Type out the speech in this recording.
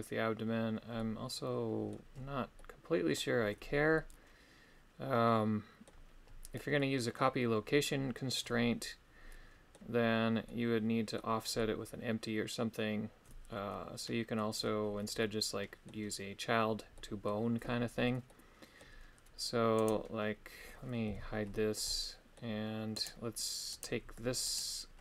with the abdomen. I'm also not completely sure I care. If you're going to use a copy location constraint, then you would need to offset it with an empty or something. So you can also instead just like use a child to bone kind of thing. So like, let me hide this, and let's take this